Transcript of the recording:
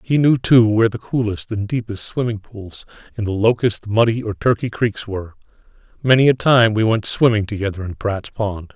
He knew, too, where the coolest and deepest swimming pools in the Locust, Muddy, or Turkey Creeks were. Many a time we went swimming together in Pratt's Pond.